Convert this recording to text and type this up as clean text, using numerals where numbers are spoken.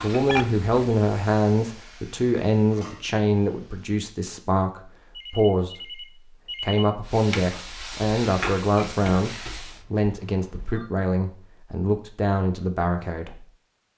The woman who held in her hands the two ends of the chain that would produce this spark paused, came up upon deck, and, after a glance round, leant against the poop railing and looked down into the barricade.